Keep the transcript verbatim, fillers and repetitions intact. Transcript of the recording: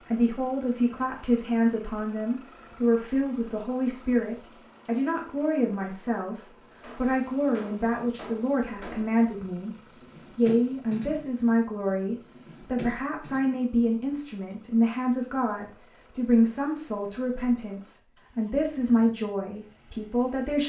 And behold, as he clapped his hands upon them, they were filled with the Holy Spirit. I do not glory of myself, but I glory in that which the Lord hath commanded me. Yea, and this is my glory, that perhaps I may be an instrument in the hands of God to bring some soul to repentance. And this is my joy, people, that there shall